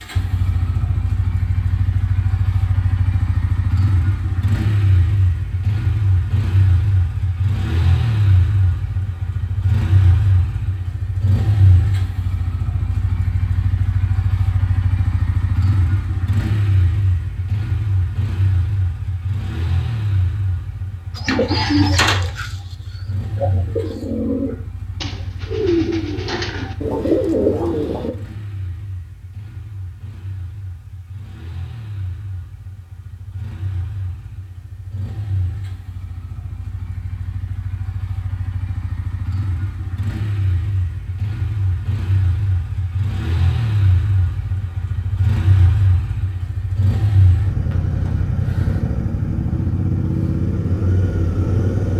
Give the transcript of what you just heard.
(no speech)